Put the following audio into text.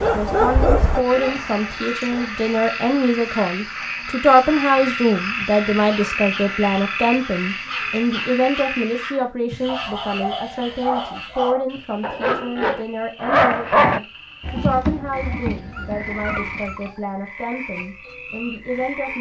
There's always forum from theatre, dinner, and music hall to Torpenhow's room that they might discuss their plan of campaign in the event of military operations becoming a certainty. Poured in from theatre, dinner, and music hall to Torpenhow's room that they might discuss their plan of campaign in the event of